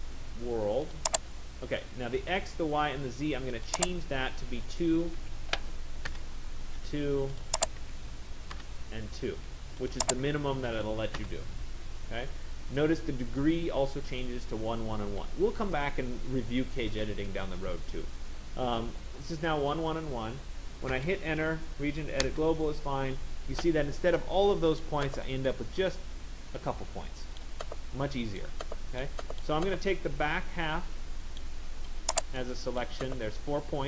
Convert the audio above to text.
world. Okay, now the X, the Y, and the Z, I'm going to change that to be 2, 2, and 2, which is the minimum that it'll let you do. Okay? Notice the degree also changes to 1, 1, and 1. We'll come back and review cage editing down the road too. This is now 1, 1, and 1. When I hit enter, region to edit global is fine. You see that instead of all of those points, I end up with just a couple points. Much easier. Okay? So I'm going to take the back half as a selection. There's 4 points.